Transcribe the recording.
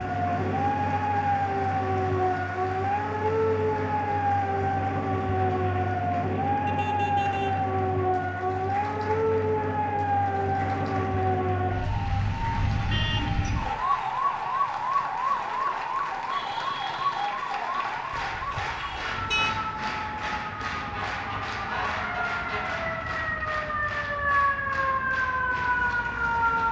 (no speech)